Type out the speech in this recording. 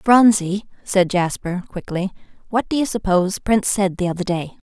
"Phronsie," said Jasper quickly, "what do you suppose Prince said the other day?"